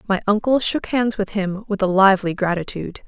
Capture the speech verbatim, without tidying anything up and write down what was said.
My uncle shook hands with him with a lively gratitude.